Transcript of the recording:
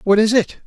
What is it?